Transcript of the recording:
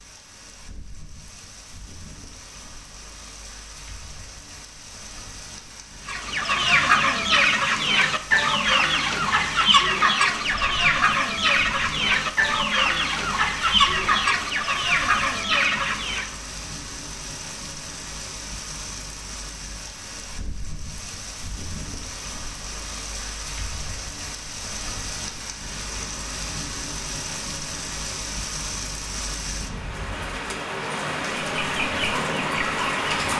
(no speech)